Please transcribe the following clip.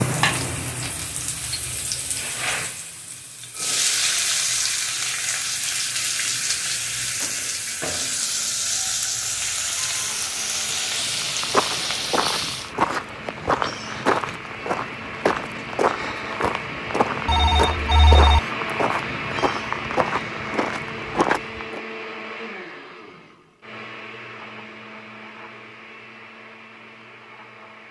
(no speech)